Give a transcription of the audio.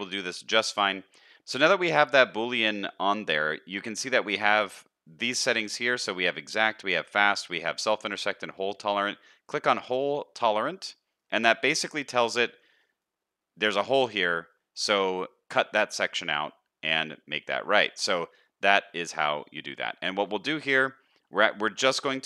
We'll do this just fine. So now that we have that Boolean on there, you can see that we have these settings here. So we have exact, we have fast, we have self-intersect and hole tolerant. Click on hole tolerant, and that basically tells it there's a hole here, so cut that section out and make that right. So that is how you do that. And what we'll do here, we're just going